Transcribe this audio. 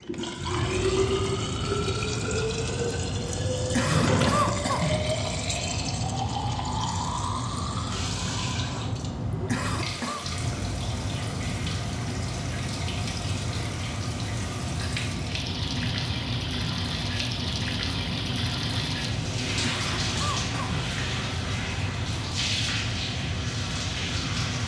(no speech)